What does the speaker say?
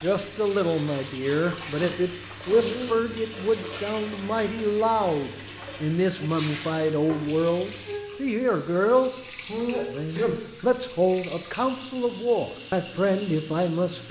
Just a little, my dear, but if it whispered, it would sound mighty loud in this mummified old world. See here, girls, let's hold a council of war. My friend, if I must